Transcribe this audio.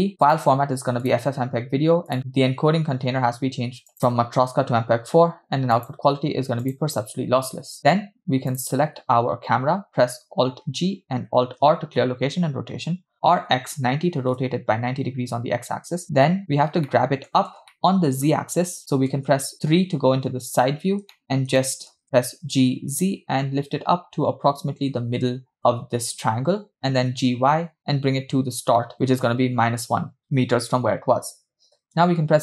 File format is going to be FFmpeg video, and the encoding container has to be changed from Matroska to MPEG-4, and then output quality is going to be perceptually lossless. Then we can select our camera, press Alt-G and Alt-R to clear location and rotation, or X90 to rotate it by 90 degrees on the X-axis. Then we have to grab it up on the Z-axis, so we can press 3 to go into the side view and just press GZ and lift it up to approximately the middle of this triangle, and then GY and bring it to the start, which is going to be -1 meters from where it was. Now we can press